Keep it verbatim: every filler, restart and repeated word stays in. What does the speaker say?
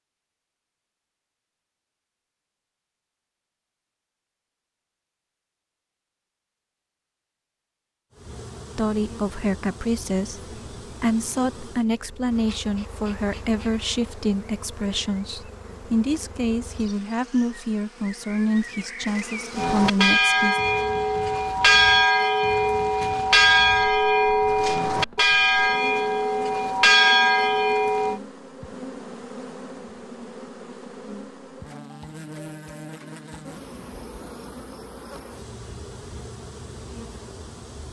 Story of her caprices, and sought an explanation for her ever-shifting expressions. In this case, he will have no fear concerning his chances upon the next visit.